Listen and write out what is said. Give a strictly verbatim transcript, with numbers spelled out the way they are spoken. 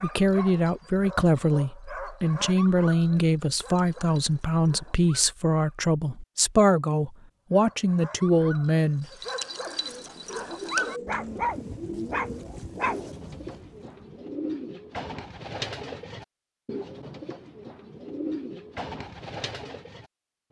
We carried it out very cleverly, and Chamberlain gave us five thousand pounds apiece for our trouble. Spargo, watching the two old men.